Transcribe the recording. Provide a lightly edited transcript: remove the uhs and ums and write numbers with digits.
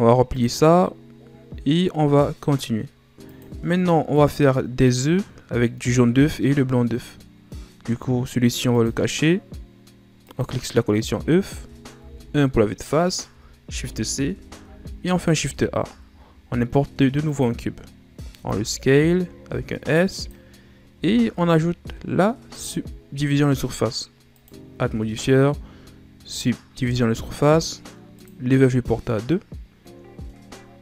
On va replier ça et on va continuer. Maintenant, on va faire des œufs avec du jaune d'œuf et le blanc d'œuf. Du coup, celui-ci, on va le cacher. On clique sur la collection œufs. 1 pour la vue de face. Shift C. Et on fait un Shift A. On importe de nouveau un cube. On le scale avec un S. Et on ajoute la subdivision de surface. Add modifier. Subdivision de surface. Level viewport à 2.